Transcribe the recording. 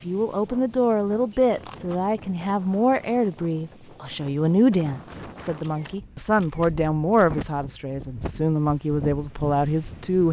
If you will open the door a little bit so that I can have more air to breathe, I'll show you a new dance," said the monkey. The sun poured down more of his hot sprays, and soon the monkey was able to pull out his 2